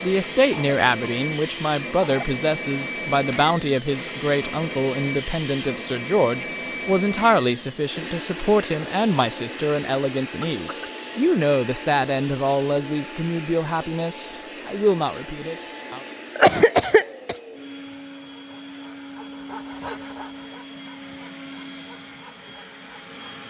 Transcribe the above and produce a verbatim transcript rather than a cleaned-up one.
The estate near Aberdeen, which my brother possesses by the bounty of his great-uncle independent of Sir George, was entirely sufficient to support him and my sister in elegance and ease. You know the sad end of all Leslie's connubial happiness. I will not repeat it.